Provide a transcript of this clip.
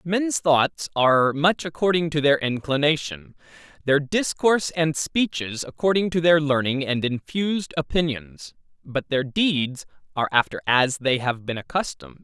Men's thoughts are much according to their inclination, their discourse and speeches according to their learning and infused opinions, but their deeds are after as they have been accustomed.